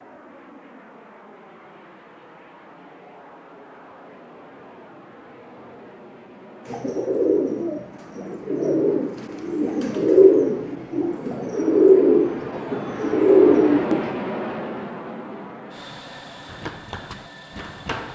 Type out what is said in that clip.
(no speech)